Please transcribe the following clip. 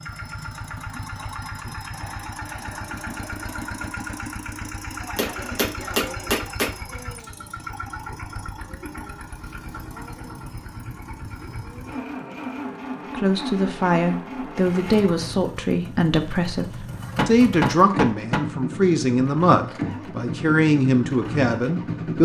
Close to the fire, though the day was sultry and oppressive. Saved a drunken man from freezing in the mud by carrying him to a cabin,